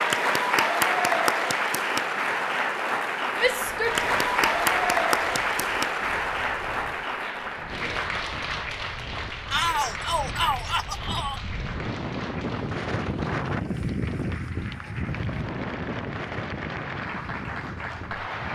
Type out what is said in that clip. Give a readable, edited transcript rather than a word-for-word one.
(no speech)